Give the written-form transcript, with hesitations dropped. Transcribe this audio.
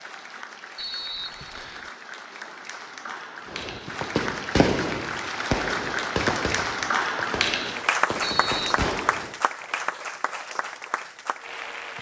(no speech)